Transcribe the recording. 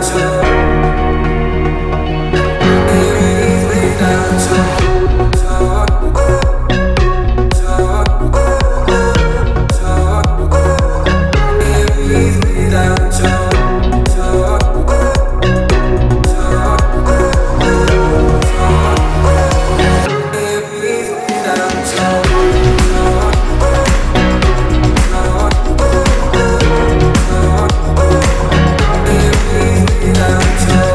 (no speech)